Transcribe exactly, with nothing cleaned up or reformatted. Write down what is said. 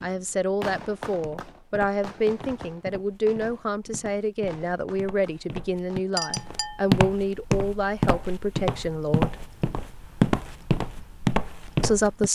I have said all that before, but I have been thinking that it would do no harm to say it again now that we are ready to begin the new life, and will need all thy help and protection, Lord. This was up the